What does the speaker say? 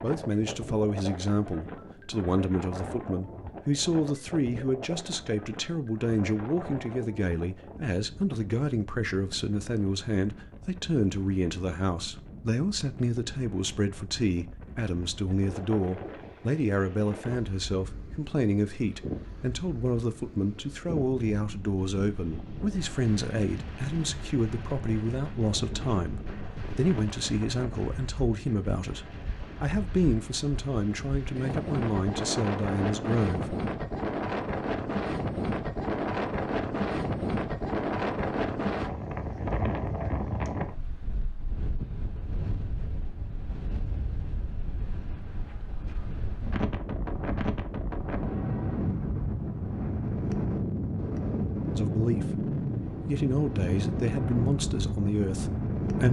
Both managed to follow his example, to the wonderment of the footman, who saw the three who had just escaped a terrible danger walking together gaily as, under the guiding pressure of Sir Nathaniel's hand, they turned to re-enter the house. They all sat near the table spread for tea, Adam still near the door. Lady Arabella fanned herself, complaining of heat, and told one of the footmen to throw all the outer doors open. With his friend's aid, Adam secured the property without loss of time. Then he went to see his uncle and told him about it. I have been for some time trying to make up my mind to sell Diana's Grove. Of belief. Yet in old days there had been monsters on the earth,